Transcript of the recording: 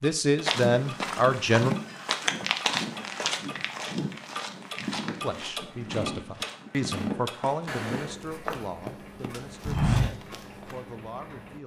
This is then our general flesh be justified. Reason for calling the minister of the law the minister of sin, for the law reveals